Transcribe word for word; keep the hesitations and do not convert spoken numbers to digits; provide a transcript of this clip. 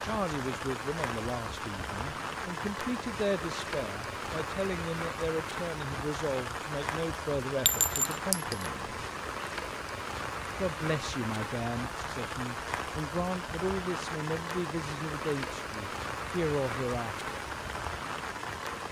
Charlie was with them on the last evening, and completed their despair by telling them that their attorney had resolved to make no further efforts at a compromise. "God bless you, my Dan," said he, "and grant that all this may never be visited against you, here or hereafter."